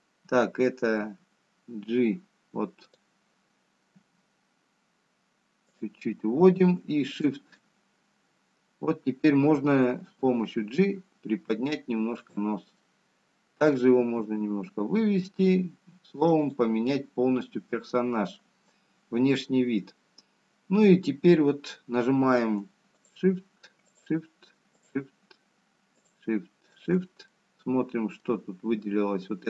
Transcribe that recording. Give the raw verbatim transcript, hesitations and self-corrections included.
Так, это G. Вот. Чуть-чуть вводим и Shift. Вот теперь можно с помощью G приподнять немножко нос. Также его можно немножко вывести. Словом, поменять полностью персонаж. Внешний вид. Ну и теперь вот нажимаем Shift, Shift, Shift, Shift, Shift. Смотрим, что тут выделилось. Вот